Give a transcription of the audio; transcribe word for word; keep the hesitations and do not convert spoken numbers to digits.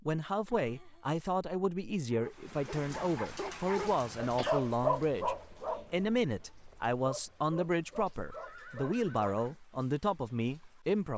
When halfway, I thought it would be easier if I turned over, for it was an awful long bridge. In a minute, I was on the bridge proper, the wheelbarrow on the top of me improper.